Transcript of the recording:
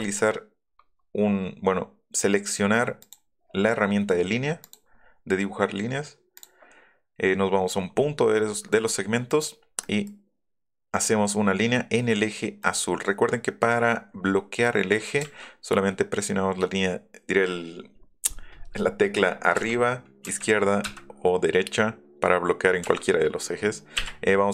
utilizar seleccionar la herramienta de línea, de dibujar líneas. Nos vamos a un punto de los segmentos y hacemos una línea en el eje azul. Recuerden que para bloquear el eje solamente presionamos la línea, la tecla arriba, izquierda o derecha para bloquear en cualquiera de los ejes. Vamos